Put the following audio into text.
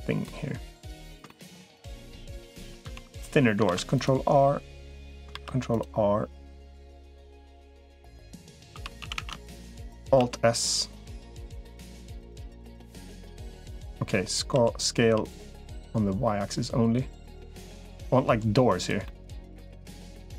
thing here. Thinner doors. Control R. Control R. Alt S. Okay, scale on the y-axis only. I want like doors here.